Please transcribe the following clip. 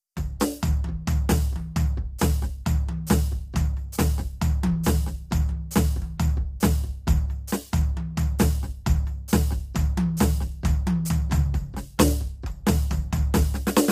(no speech)